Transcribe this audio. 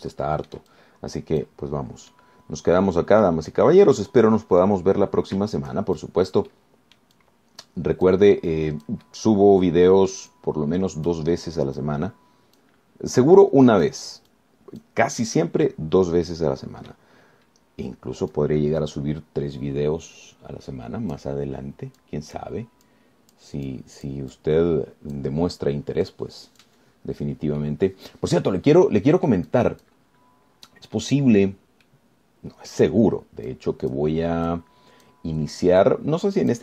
se está harto. Así que, pues vamos. Nos quedamos acá, damas y caballeros. Espero nos podamos ver la próxima semana, por supuesto. Recuerde, subo videos por lo menos 2 veces a la semana. Seguro una vez. Casi siempre 2 veces a la semana. Incluso podré llegar a subir 3 videos a la semana más adelante. ¿Quién sabe? Si usted demuestra interés, pues definitivamente. Por cierto, le quiero comentar. Es posible, no es seguro, de hecho, que voy a iniciar, no sé si en este